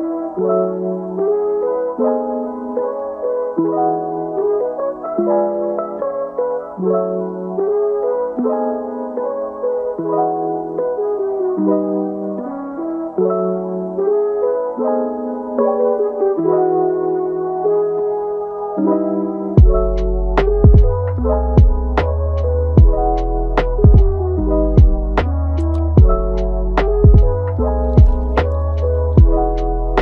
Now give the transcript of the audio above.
(no speech)